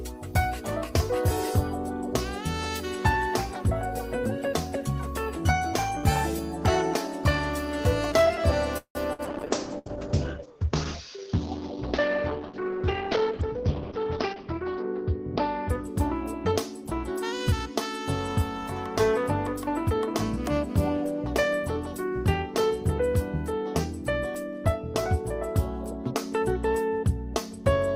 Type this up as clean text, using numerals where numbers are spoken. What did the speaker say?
(no speech)